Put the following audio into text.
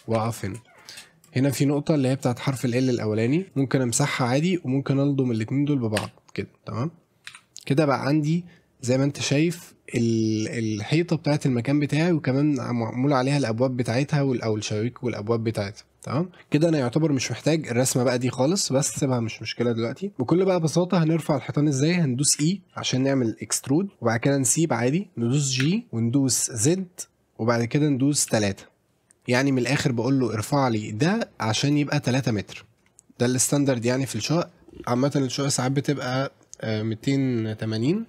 واقف هنا في نقطة اللي هي بتاعت حرف ال الاولاني، ممكن امسحها عادي وممكن الضم الاتنين دول ببعض كده. تمام كده بقى عندي زي ما انت شايف الحيطة بتاعت المكان بتاعي، وكمان معمول عليها الابواب بتاعتها او الشبابيك والابواب بتاعتها. تمام كده انا يعتبر مش محتاج الرسمه بقى دي خالص، بس سيبها مش مشكله دلوقتي. بكل بقى بساطه هنرفع الحيطان ازاي؟ هندوس اي عشان نعمل اكسترود، وبعد كده نسيب عادي، ندوس جي وندوس زد، وبعد كده ندوس 3. يعني من الاخر بقول له ارفع لي ده عشان يبقى 3 متر. ده الستاندرد يعني في الشقق. عامه الشقق ساعات بتبقى 280